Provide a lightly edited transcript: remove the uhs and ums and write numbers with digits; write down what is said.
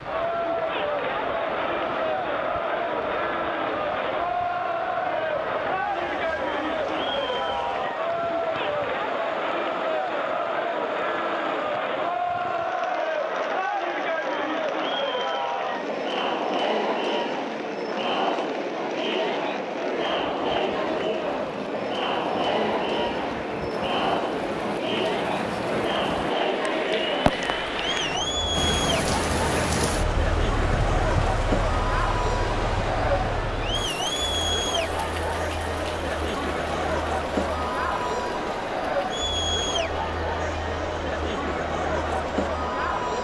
(no speech)